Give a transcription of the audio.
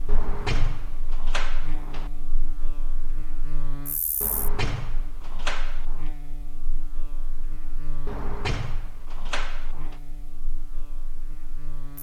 (no speech)